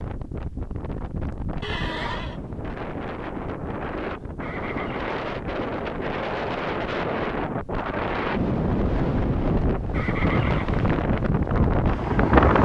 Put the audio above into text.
(no speech)